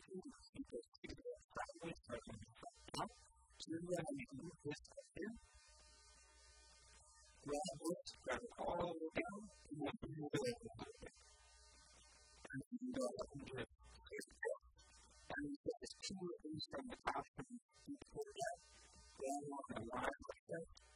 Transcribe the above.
(no speech)